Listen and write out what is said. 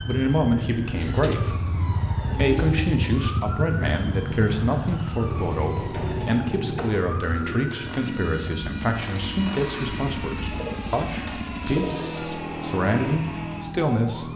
but in a moment he became grave. A conscientious, upright man that cares nothing for quote and keeps clear of their intrigues, conspiracies and factions soon gets his passwords: hush, peace, serenity, stillness,